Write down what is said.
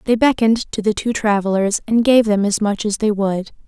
They beckoned to the 2 travelers and gave them as much as they would.